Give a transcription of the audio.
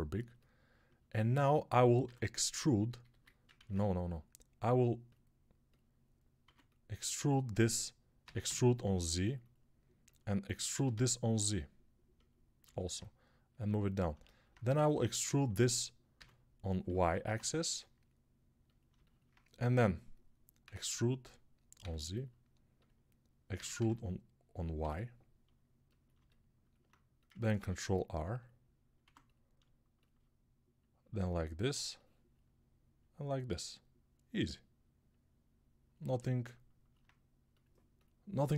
big. And now I will extrude. No. I will extrude this, extrude on Z, and extrude this on Z also, and move it down. Then I will extrude this on Y axis, and then extrude on Z, extrude on Y, then Control R, then like this, and like this. Easy. Nothing